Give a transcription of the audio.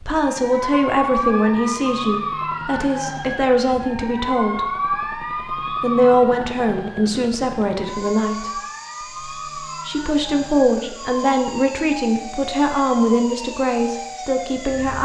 Palliser will tell you everything when he sees you. That is, if there is anything to be told." Then they all went home and soon separated for the night. She pushed him forward, and then, retreating, put her arm within Mr. Gray's, still keeping her